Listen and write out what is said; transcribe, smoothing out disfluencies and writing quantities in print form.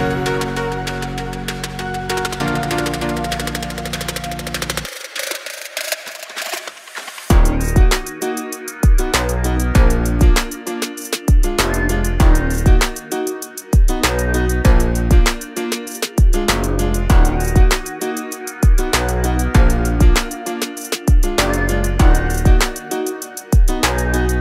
(no speech)